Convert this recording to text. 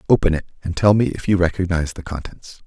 Open it and tell me if you recognize the contents.